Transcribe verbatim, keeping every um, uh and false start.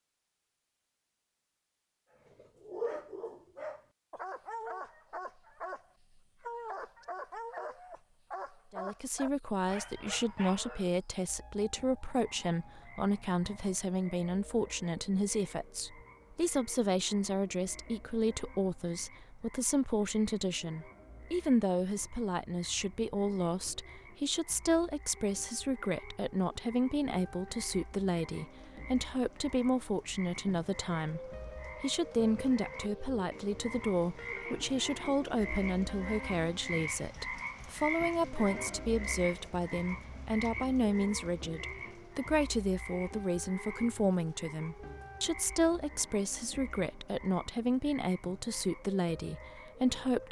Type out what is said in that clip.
Delicacy requires that you should not appear tacitly to reproach him on account of his having been unfortunate in his efforts. These observations are addressed equally to authors with this important addition. Even though his politeness should be all lost, he should still express his regret at not having been able to suit the lady, and hope to be more fortunate another time. He should then conduct her politely to the door, which he should hold open until her carriage leaves it. The following are points to be observed by them, and are by no means rigid. The greater, therefore, the reason for conforming to them. He should still express his regret at not having been able to suit the lady, and hope